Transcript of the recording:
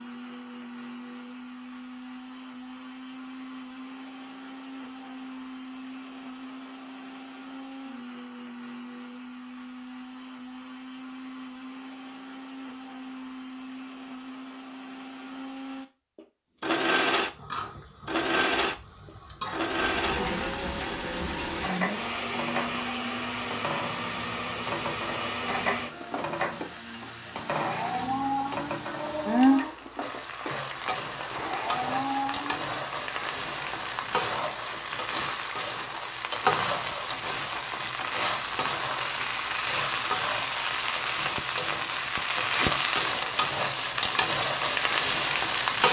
(no speech)